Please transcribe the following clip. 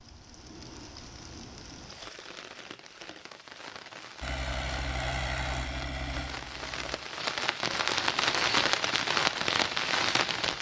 (no speech)